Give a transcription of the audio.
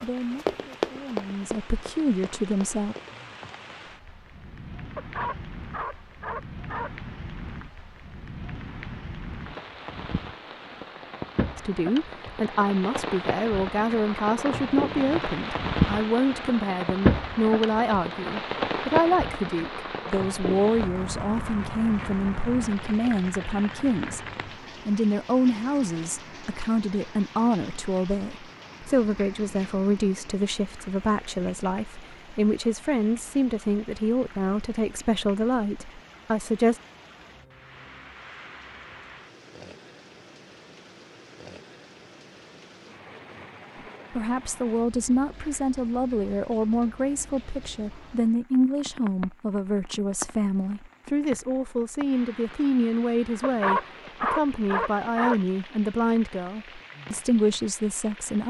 Their natural pheromones are peculiar to themselves. To do, and I must be there or Gatherum Castle should not be opened. I won't compare them, nor will I argue, but I like the Duke. Those warriors often came from imposing commands upon kings, and in their own houses accounted it an honour to obey. Silverbridge was therefore reduced to the shifts of a bachelor's life, in which his friends seemed to think that he ought now to take special delight. I suggest perhaps the world does not present a lovelier or more graceful picture than the English home of a virtuous family. Through this awful scene did the Athenian wade his way, accompanied by Ione and the blind girl. Distinguishes the sex in